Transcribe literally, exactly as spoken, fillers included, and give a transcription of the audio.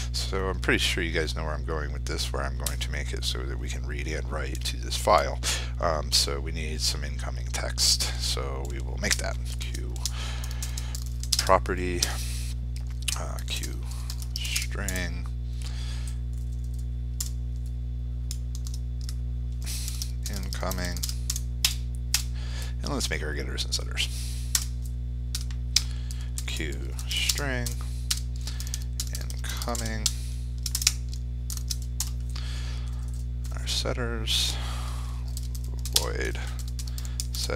So I'm pretty sure you guys know where I'm going with this, where I'm going to make it so that we can read and write to this file. Um, so we need some incoming text. So we will make that. Q property, uh, Q string, incoming, and let's make our getters and setters. Q string, incoming, our setters, void